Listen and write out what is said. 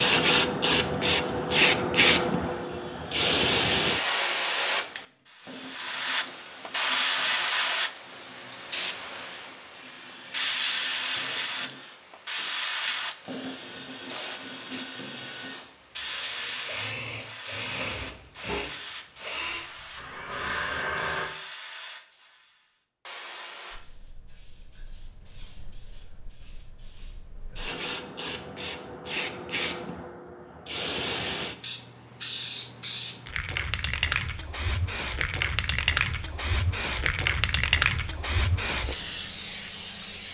(no speech)